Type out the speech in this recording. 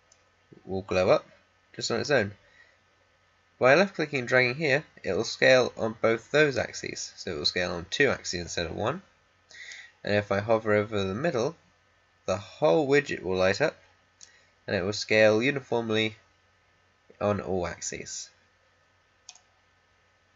will glow up just on its own. By left clicking and dragging here, it will scale on both those axes, so it will scale on 2 axes instead of 1. And if I hover over the middle, the whole widget will light up, and it will scale uniformly on all axes.